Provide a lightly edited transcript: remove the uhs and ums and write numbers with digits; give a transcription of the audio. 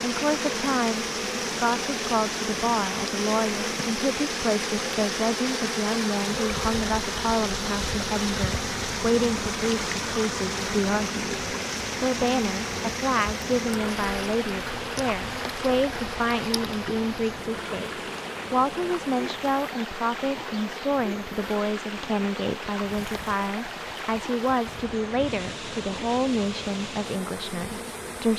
In course of time, Scott was called to the bar as a lawyer and took his place with the judging of young men who hung about the Parliament House in Edinburgh, waiting for briefs of cases to be argued. Their banner, a flag given them by a lady of the square, waved defiantly in Dean Breeks' face. Walter was minstrel and prophet and historian to the boys of Canongate by the winter fire, as he was to be later to the whole nation of Englishmen. After